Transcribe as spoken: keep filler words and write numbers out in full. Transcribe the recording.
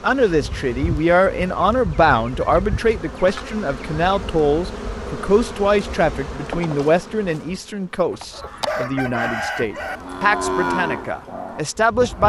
Under this treaty, we are in honor bound to arbitrate the question of canal tolls for coastwise traffic between the western and eastern coasts of the United States. Pax Britannica, established by